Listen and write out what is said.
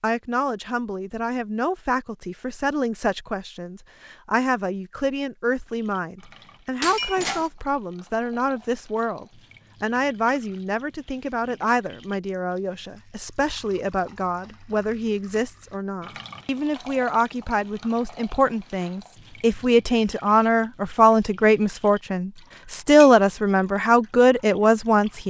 I acknowledge humbly that I have no faculty for settling such questions. I have a Euclidean earthly mind, and how could I solve problems that are not of this world? And I advise you never to think about it either, my dear Alyosha, especially about God, whether he exists or not. Even if we are occupied with most important things, if we attain to honor or fall into great misfortune, still let us remember how good it was once here.